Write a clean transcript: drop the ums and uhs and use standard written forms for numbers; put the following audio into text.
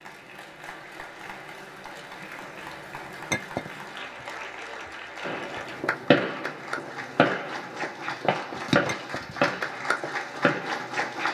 (no speech)